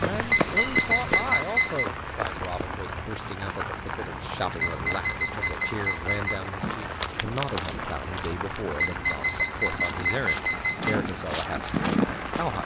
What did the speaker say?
And so thought I also, cried Robin Hood, bursting out of the thicket and shouting with laughter till the tears ran down his cheeks. The Nottingham town, the day before, the fox set forth on his errand. There he saw the half stranger. "How,